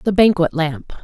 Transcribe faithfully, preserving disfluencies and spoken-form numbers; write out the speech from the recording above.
The banquet lamp.